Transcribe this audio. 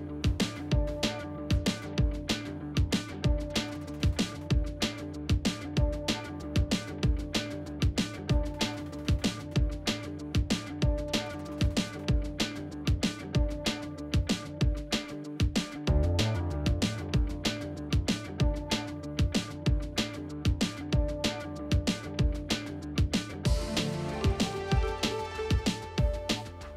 (no speech)